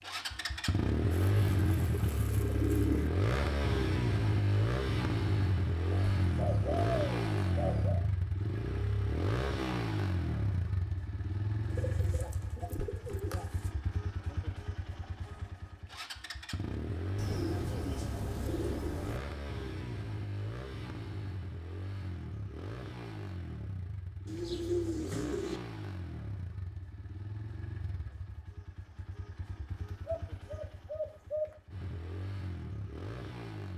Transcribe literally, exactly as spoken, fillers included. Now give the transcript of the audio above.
(no speech)